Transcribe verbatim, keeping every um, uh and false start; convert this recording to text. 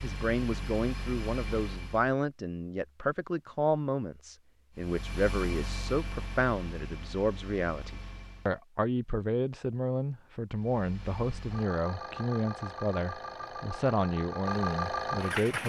His brain was going through one of those violent and yet perfectly calm moments in which reverie is so profound that it absorbs reality. "Are ye purveyed?" said Merlin, "for to morn the host of Nero, King Rience's brother, will set on you or noon with a great